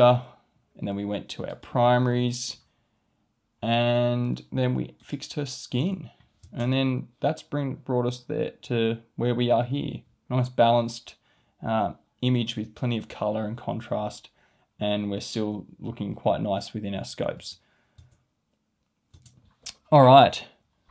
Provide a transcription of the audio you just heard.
and then we went to our primaries, and then we fixed her skin. And then that's brought us there to where we are here. Nice balanced image with plenty of color and contrast, and we're still looking quite nice within our scopes. All right,